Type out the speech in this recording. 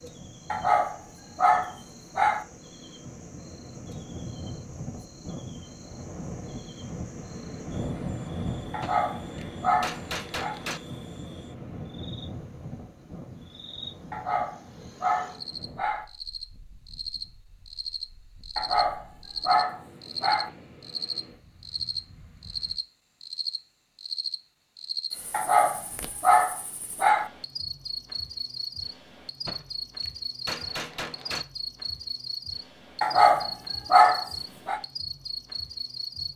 (no speech)